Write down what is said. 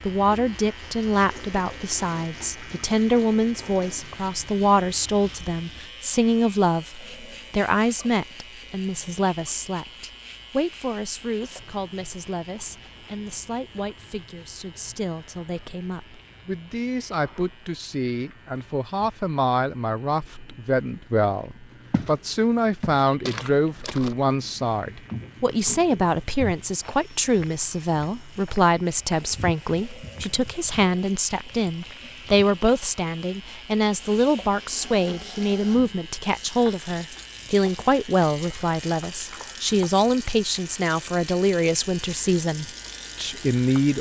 The water dipped and lapped about the sides. The tender woman's voice across the water stole to them, singing of love. Their eyes met, and Mrs. Levice slept. "Wait for us, Ruth," called Mrs. Levice, and the slight white figure stood still till they came up. With these I put to sea, and for half a mile my raft went well, but soon I found it drove to one side. "What you say about appearance is quite true, Miss Savell," replied Miss Tebbs frankly. She took his hand and stepped in. They were both standing, and as the little bark swayed he made a movement to catch hold of her. "Feeling quite well," replied Levice. "She is all impatience now for a delirious winter season." "In need